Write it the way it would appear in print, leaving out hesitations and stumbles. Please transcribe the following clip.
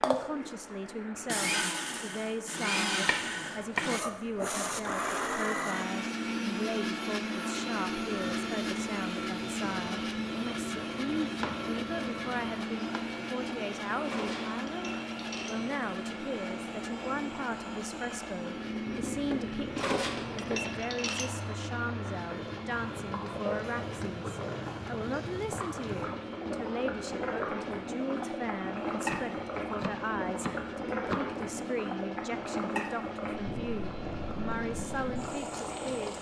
unconsciously to himself, the very sigh, as he caught a view of her delicate profile, and Lady Fulford's sharp ears heard the sound of that sigh. Am I suffering from fever before I have been 48 hours in the island? Well, now it appears that in one part of this fresco, the scene depicted is this very Ziska Shamsel dancing before Araxes. I will not listen to you. And her ladyship opened her jewelled fan and spread it before her eyes to completely screen the rejection of the doctor from view. Murray's sullen features cleared,